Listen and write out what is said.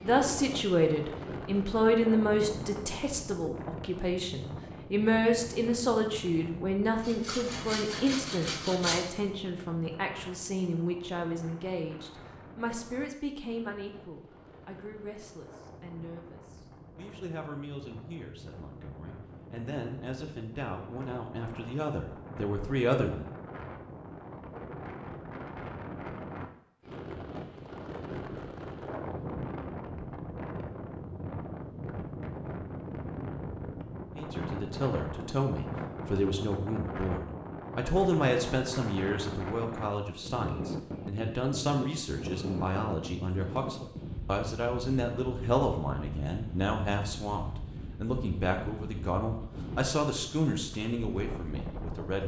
thus situated, employed in the most detestable occupation, immersed in a solitude where nothing could for an instant call my attention from the actual scene in which I was engaged, my spirits became unequal. I grew restless and nervous. "We usually have our meals in here," said Montgomery, "and then, as if in doubt, one out after the other. There were 3 other men." "Answer to the tiller to tow me, for there was no room aboard. I told him I had spent some years at the Royal College of Science, and had done some researches in biology under Huxley. That I was in that little hell of mine again, now half swamped, and looking back over the gunwale, I saw the schooner standing away from me, with the red